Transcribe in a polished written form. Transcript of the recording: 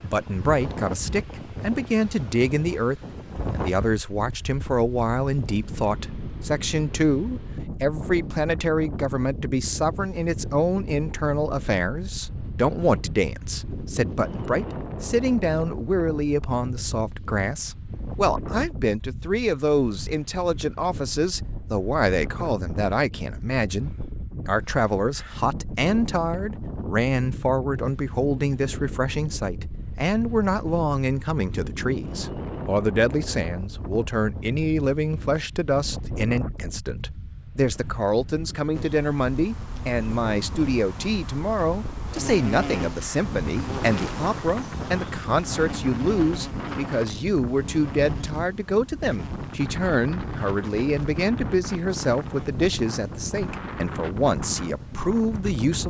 Button Bright got a stick and began to dig in the earth, and the others watched him for a while in deep thought. Section 2. Every planetary government to be sovereign in its own internal affairs. Don't want to dance, said Button Bright, sitting down wearily upon the soft grass. Well, I've been to 3 of those intelligent offices, though why they call them that I can't imagine. Our travelers, hot and tired, ran forward on beholding this refreshing sight, and were not long in coming to the trees. Or the deadly sands will turn any living flesh to dust in an instant. There's the Carltons coming to dinner Monday, and my studio tea tomorrow, to say nothing of the symphony, and the opera, and the concerts you lose because you were too dead tired to go to them. She turned hurriedly and began to busy herself with the dishes at the sink, and for once he approved the use of